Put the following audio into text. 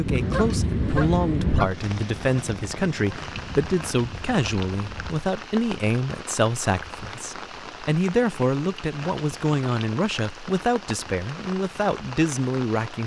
took a close and prolonged part in the defense of his country, but did so casually, without any aim at self-sacrifice. And he therefore looked at what was going on in Russia without despair and without dismally racking